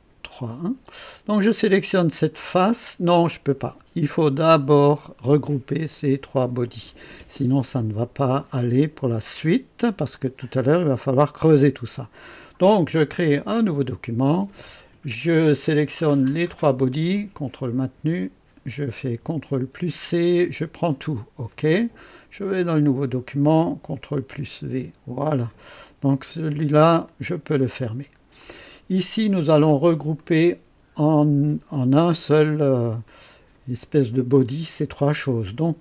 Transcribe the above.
3. Donc je sélectionne cette face. Non, je ne peux pas. Il faut d'abord regrouper ces 3 bodies. Sinon, ça ne va pas aller pour la suite, parce que tout à l'heure, il va falloir creuser tout ça. Donc, je crée un nouveau document. Je sélectionne les 3 bodies, CTRL maintenu. Je fais CTRL plus C, je prends tout. OK. Je vais dans le nouveau document, CTRL plus V. Voilà. Donc, celui-là, je peux le fermer. Ici, nous allons regrouper en un seul espèce de body ces 3 choses. Donc,